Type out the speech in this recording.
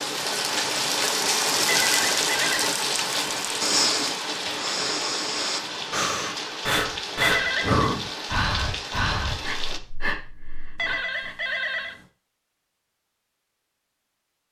(no speech)